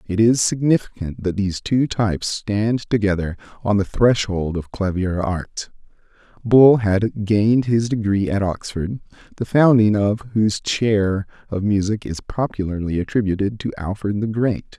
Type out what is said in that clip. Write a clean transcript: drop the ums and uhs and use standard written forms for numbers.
It is significant that these two types stand together on the threshold of clavier art. Bull had gained his degree at Oxford, the founding of whose chair of music is popularly attributed to Alfred the Great.